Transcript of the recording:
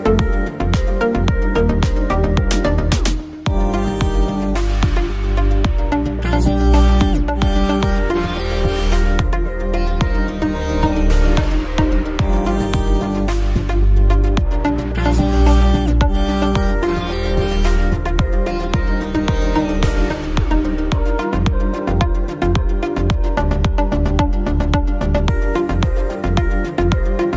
(no speech)